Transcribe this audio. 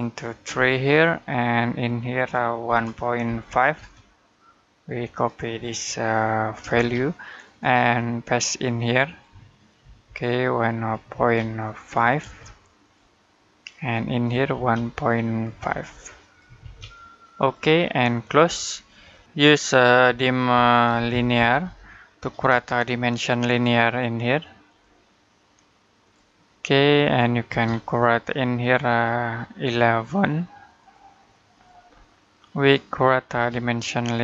into 3 here, and in here 1.5. We copy this value and paste in here. Okay, 1.5, and in here 1.5. Okay, and close. Use dim linear to create a dimension linear in here. Okay, and you can create in here 11. We create a dimension linear.